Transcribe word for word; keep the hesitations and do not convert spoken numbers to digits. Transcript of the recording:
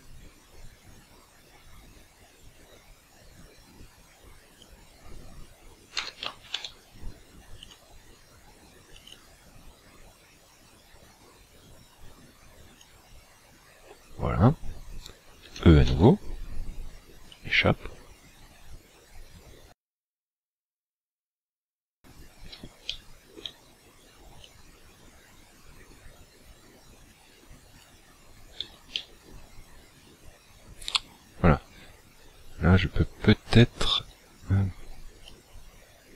Voilà. E à nouveau. Échappe. Voilà. Là, je peux peut-être...